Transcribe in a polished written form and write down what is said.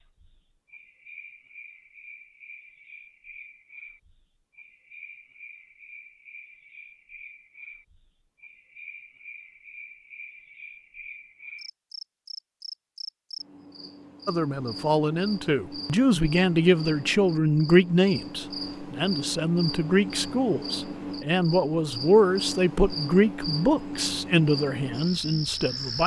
Other men have fallen into. Jews began to give their children Greek names and to send them to Greek schools. And what was worse, they put Greek books into their hands instead of the Bible.